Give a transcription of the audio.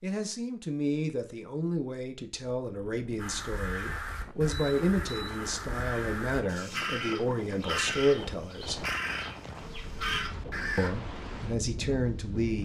It has seemed to me that the only way to tell an Arabian story was by imitating the style and manner of the Oriental storytellers. As he turned to leave,